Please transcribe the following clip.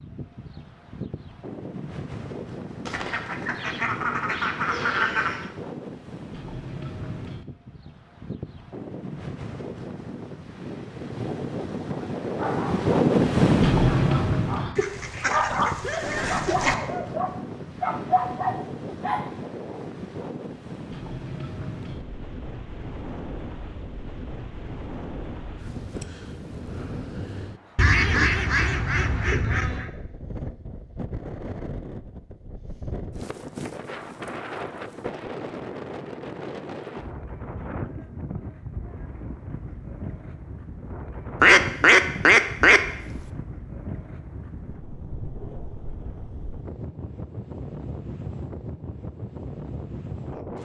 (no speech)